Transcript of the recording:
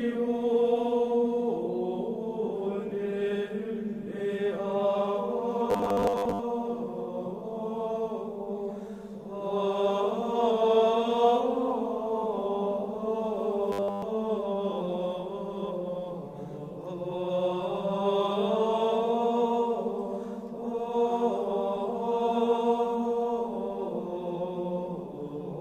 (no speech)